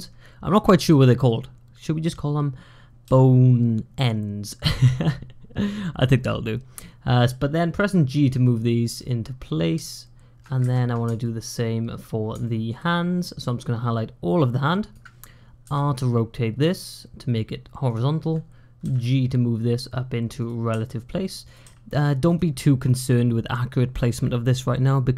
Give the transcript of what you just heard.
I'm not quite sure what they're called. Should we just call them bone ends? I think that'll do. But then pressing G to move these into place. And then I want to do the same for the hands. So I'm just going to highlight all of the hand. R to rotate this to make it horizontal. G to move this up into relative place. Don't be too concerned with accurate placement of this right now, because